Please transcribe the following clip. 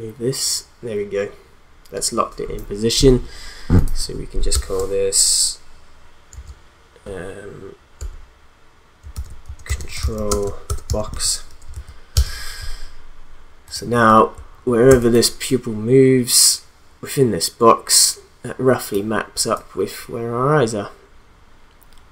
this. There we go. That's locked it in position. So we can just call this control box. So now wherever this pupil moves within this box, that roughly maps up with where our eyes are.